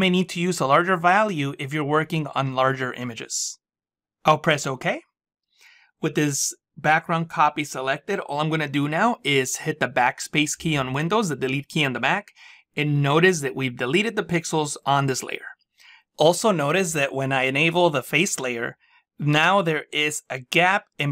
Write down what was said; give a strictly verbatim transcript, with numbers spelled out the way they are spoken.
You may need to use a larger value if you're working on larger images. I'll press OK. With this background copy selected, all I'm going to do now is hit the backspace key on Windows, the delete key on the Mac, and notice that we've deleted the pixels on this layer. Also notice that when I enable the face layer, now there is a gap in